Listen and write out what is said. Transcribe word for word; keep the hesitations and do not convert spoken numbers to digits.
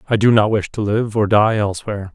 I do not wish to live or die elsewhere.